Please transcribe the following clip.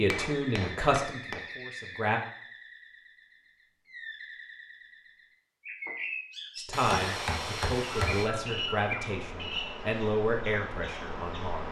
Be attuned and accustomed to the force of gravity. It's time to cope with lesser gravitation and lower air pressure on Mars.